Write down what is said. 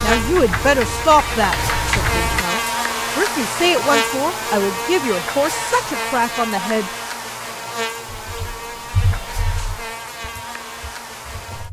Now you had better stop that, said Big Mouth. For if you say it once more, I will give your horse such a crack on the head